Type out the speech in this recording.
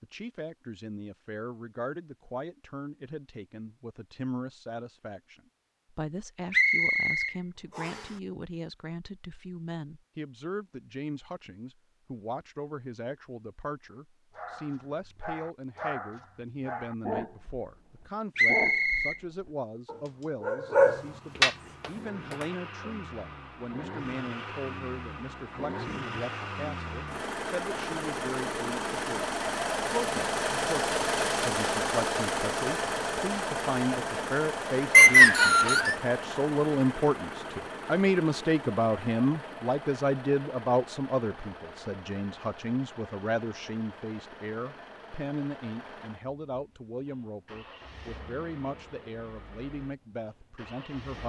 The chief actors in the affair regarded the quiet turn it had taken with a timorous satisfaction. "By this act you will ask him to grant to you what he has granted to few men." He observed that James Hutchings, who watched over his actual departure, seemed less pale and haggard than he had been the night before. The conflict, such as it was, of wills ceased abruptly. Even Helena Truslove, when Mr. Manning told her that Mr. Flexen had left the castle, said that she was very pleased to hear it. "Perfect," said Mr. Flexen quickly, pleased to find that the ferret-faced gamekeeper attached so little importance to it. "I made a mistake about him, like as I did about some other people," said James Hutchings with a rather shamefaced air, pen in the ink, and held it out to William Roper with very much the air of Lady Macbeth presenting her husband